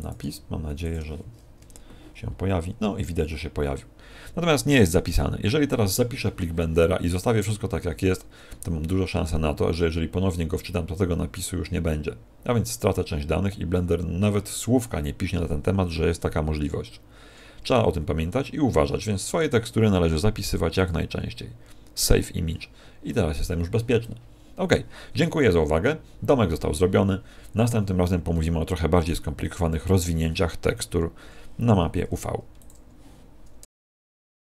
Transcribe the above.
napis. Mam nadzieję, że się pojawi. No i widać, że się pojawił. Natomiast nie jest zapisany. Jeżeli teraz zapiszę plik Blendera i zostawię wszystko tak jak jest, to mam dużo szansę na to, że jeżeli ponownie go wczytam, to tego napisu już nie będzie. A więc stracę część danych i Blender nawet słówka nie piśnie na ten temat, że jest taka możliwość. Trzeba o tym pamiętać i uważać, więc swoje tekstury należy zapisywać jak najczęściej. Save image. I teraz jestem już bezpieczny. Ok, dziękuję za uwagę. Domek został zrobiony. Następnym razem pomówimy o trochę bardziej skomplikowanych rozwinięciach tekstur na mapie UV.